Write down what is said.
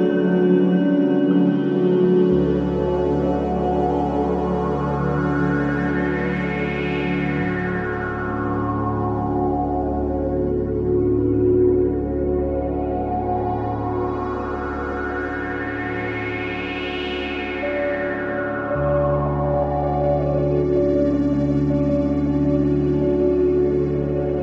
(no speech)